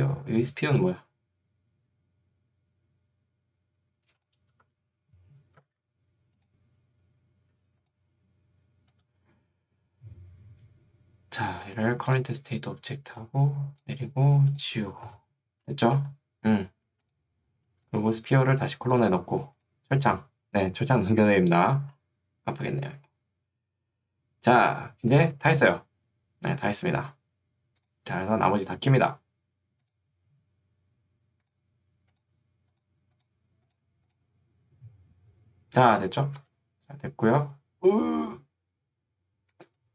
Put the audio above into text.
여기 스피어는 뭐야? 자, 얘를 current state object 하고 내리고 지우고 됐죠? 그리고 스피어를 다시 콜론에 넣고 철장, 네, 철장 넘겨야 됩니다. 깜빡했네요. 자, 근데 다 했어요. 네, 다 했습니다. 자, 그래서 나머지 다 킵니다. 자, 됐죠? 자, 됐고요.